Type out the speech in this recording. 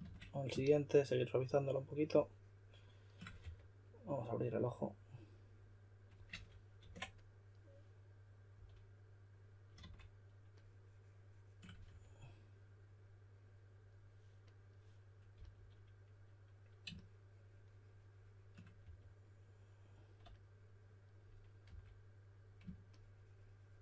O el siguiente, seguir suavizándolo un poquito. Vamos a abrir el ojo.